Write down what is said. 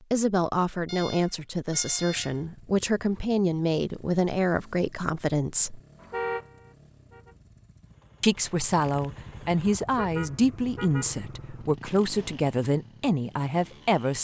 Isabel offered no answer to this assertion, which her companion made with an air of great confidence. Cheeks were sallow, and his eyes, deeply inset, were closer together than any I have ever